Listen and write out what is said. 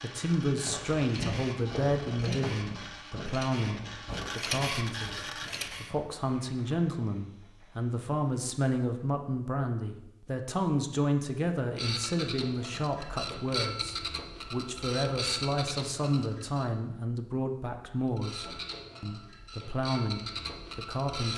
The timbers strain to hold the dead and the living, the ploughman, the carpenter, the fox-hunting gentleman, and the farmers smelling of mutton brandy. Their tongues join together in syllabing the sharp-cut words, which forever slice asunder time and the broad-backed moors. The ploughman, the carpenter,